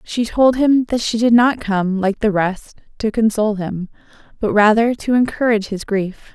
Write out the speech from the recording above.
She told him that she did not come, like the rest, to console him, but rather to encourage his grief.